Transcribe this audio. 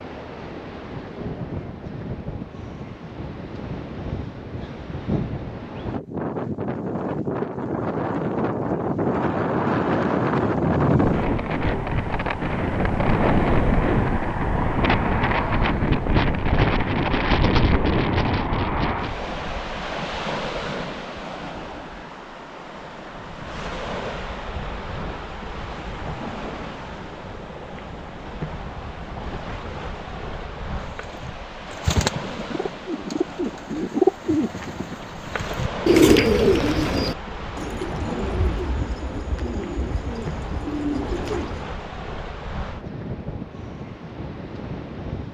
(no speech)